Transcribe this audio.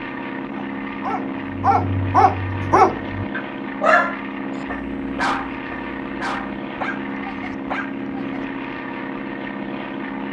(no speech)